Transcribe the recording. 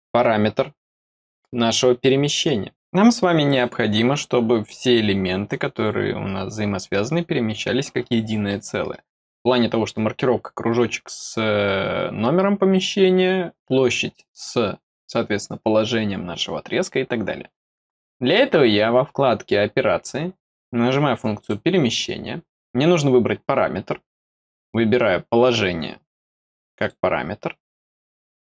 параметр нашего перемещения. Нам с вами необходимо, чтобы все элементы, которые у нас взаимосвязаны, перемещались как единое целое. В плане того, что маркировка кружочек с номером помещения, площадь с, соответственно, положением нашего отрезка и так далее. Для этого я во вкладке «Операции» нажимаю функцию перемещения. Мне нужно выбрать параметр. Выбираю положение как параметр.